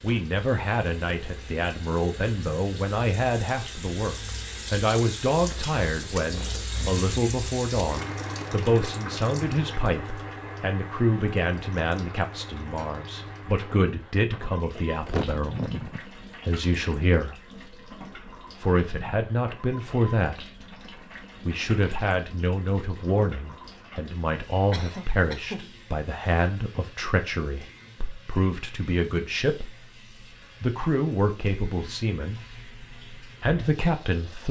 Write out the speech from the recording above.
We never had a night at the Admiral Benbow when I had half the work, and I was dog-tired when, a little before dawn, the boatswain sounded his pipe, and the crew began to man the capstan bars. But good did come of the apple barrel, as you shall hear. For if it had not been for that, we should have had no note of warning, and might all have perished by the hand of treachery. Proved to be a good ship. The crew were capable seamen, and the captain